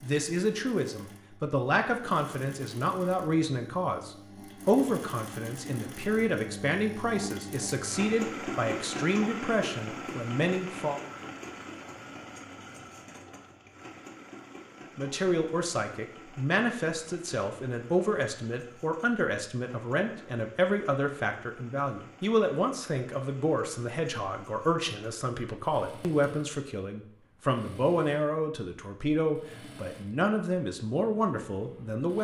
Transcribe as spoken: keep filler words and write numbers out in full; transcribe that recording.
This is a truism, but the lack of confidence is not without reason and cause. Overconfidence in the period of expanding prices is succeeded by extreme depression when many fall. Material or psychic manifests itself in an overestimate or underestimate of rent and of every other factor in value. You will at once think of the gorse and the hedgehog, or urchin as some people call it, weapons for killing, from the bow and arrow to the torpedo, but none of them is more wonderful than the weapon.